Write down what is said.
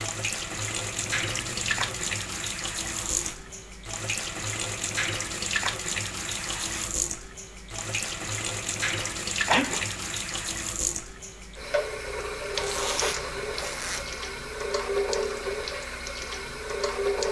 (no speech)